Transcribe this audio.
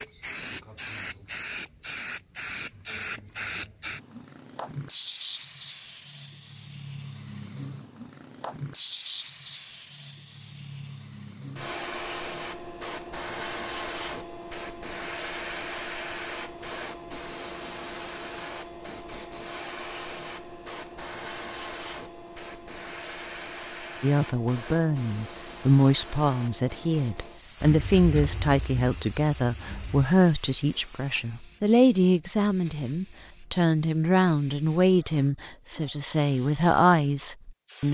The other were burning, the moist palms adhered, and the fingers tightly held together were hurt at each pressure. The lady examined him, turned him round and weighed him, so to say, with her eyes.